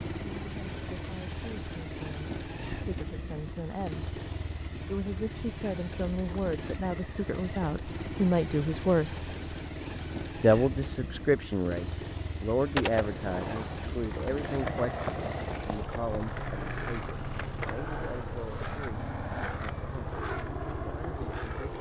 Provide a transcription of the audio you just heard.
secret had come to an end. It was as if she said in so many words that now the secret was out, he might do his worst. Doubled the subscription rates, lowered the advertising, included everything questionable in the column of the paper.